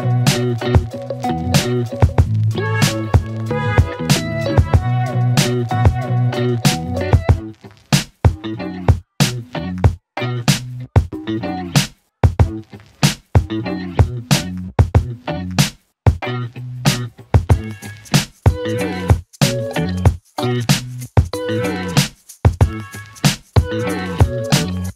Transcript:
(no speech)